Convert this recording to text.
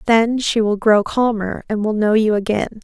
Then she will grow calmer and will know you again.